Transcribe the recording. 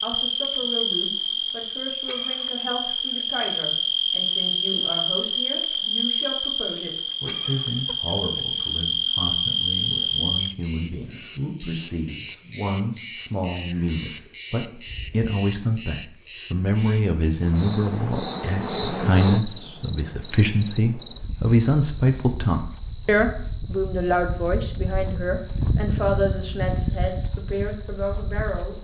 Our supper will do, but first we'll drink a health to the Kaiser. And since you are host here, you shall propose it. For it is intolerable to live constantly with one human being who receives one small newness, but yet always comes back. The memory of his innumerable acts of kindness, of his efficiency, of his unspiteful tongue. Sir, boomed a loud voice behind her, and Father de Smet's head appeared above a barrel